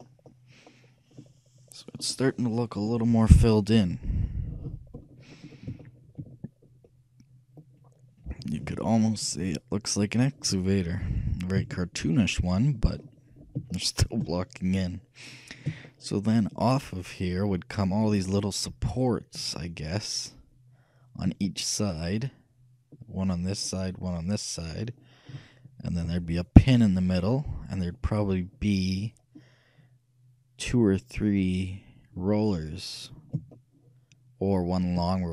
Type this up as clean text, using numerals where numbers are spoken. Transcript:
So it's starting to look a little more filled in. You could almost say it looks like an excavator. A very cartoonish one, but they're still blocking in. So then off of here would come all these little supports, I guess, on each side. One on this side, one on this side. And then there'd be a pin in the middle, and there'd probably be 2 or 3 rollers, or one long